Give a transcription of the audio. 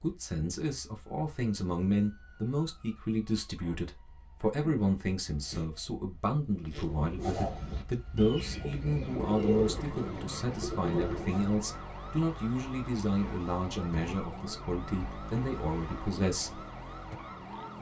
Good sense is, of all things among men, the most equally distributed, for everyone thinks himself so abundantly provided with it, that those even who are the most difficult to satisfy in everything else do not usually desire a larger measure of this quality than they already possess.